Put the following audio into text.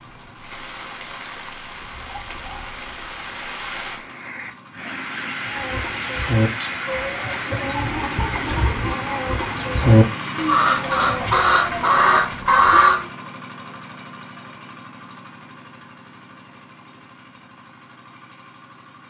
(no speech)